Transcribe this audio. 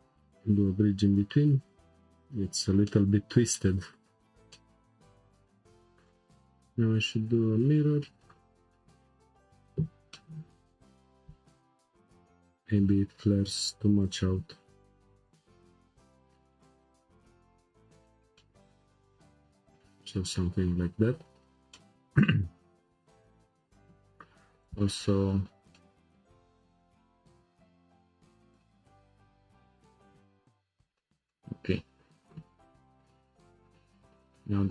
do a bridge in between. It's a little bit twisted. Now I should do a mirror. Maybe it flares too much out. So something like that. Also, okay. Now